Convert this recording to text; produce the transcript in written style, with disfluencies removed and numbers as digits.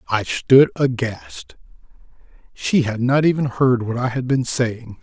I stood aghast. She had not even heard what I had been saying.